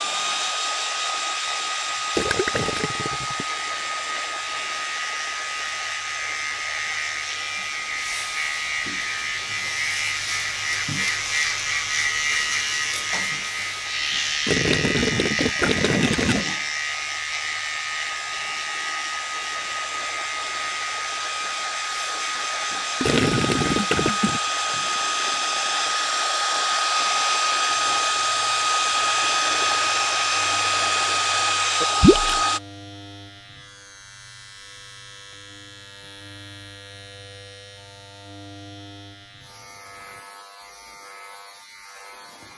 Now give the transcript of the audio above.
(no speech)